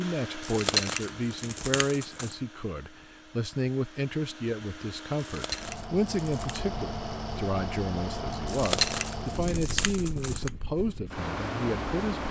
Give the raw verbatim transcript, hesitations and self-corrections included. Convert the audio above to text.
He met poor Dacre these inquiries as he could, listening with interest yet with discomfort, wincing in particular, dry journalist as he was, to find it seemingly supposed of him that he had put his